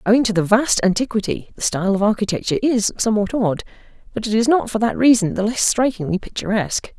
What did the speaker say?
Owing to the vast antiquity, the style of architecture is somewhat odd, but it is not for that reason the less strikingly picturesque.